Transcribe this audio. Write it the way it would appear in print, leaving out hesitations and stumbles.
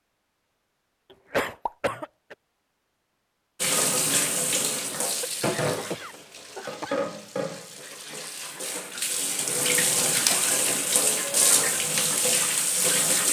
(no speech)